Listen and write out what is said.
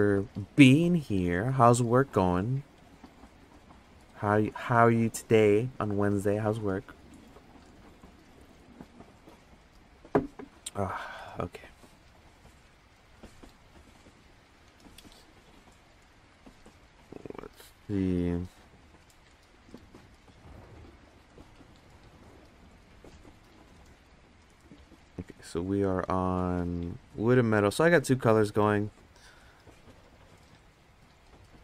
for being here. How's work going? How are you today on Wednesday? How's work? Oh, okay. Let's see. Okay, so we are on wood and metal. So I got two colors going.